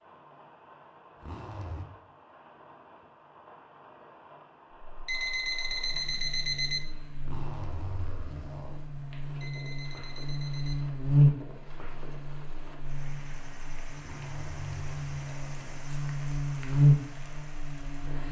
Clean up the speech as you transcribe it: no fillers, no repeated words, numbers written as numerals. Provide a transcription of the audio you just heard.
(no speech)